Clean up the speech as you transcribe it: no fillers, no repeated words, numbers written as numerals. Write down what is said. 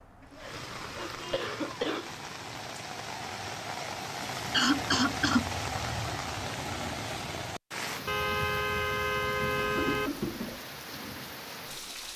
(no speech)